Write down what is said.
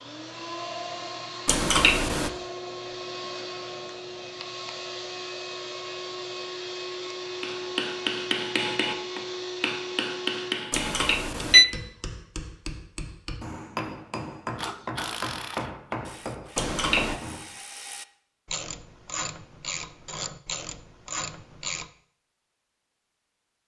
(no speech)